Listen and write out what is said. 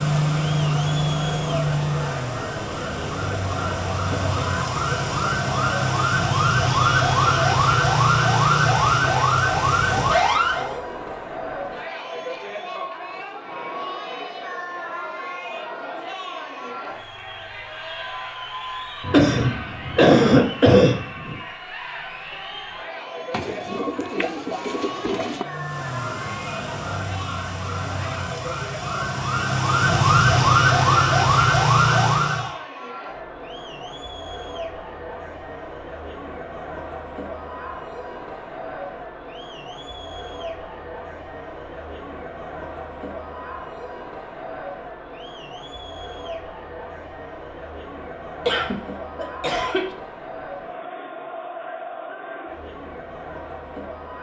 (no speech)